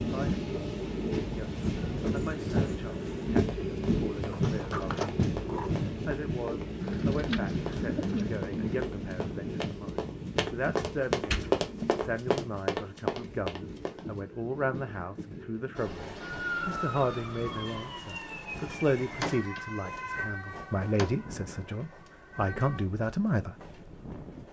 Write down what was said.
Hi, yes. And my search of captivating all of your clear love. As it was, I went back, accepting to going a younger pair of adventures of mine. Without disturbing anyone, Samuel and I got a couple of guns and went all round the house and through the shrubbery. Mr. Harding made no answer, but slowly proceeded to light his candle. "My lady," said Sir John, "I can't do without 'em either."